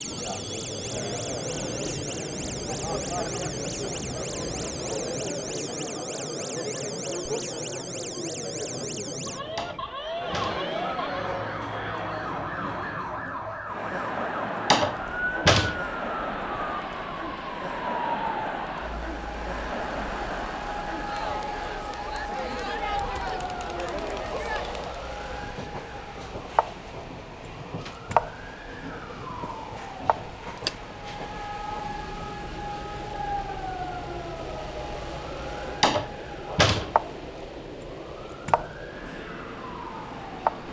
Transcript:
(no speech)